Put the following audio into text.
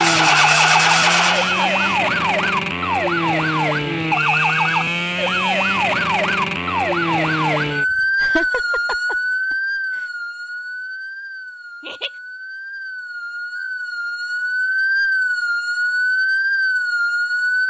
(no speech)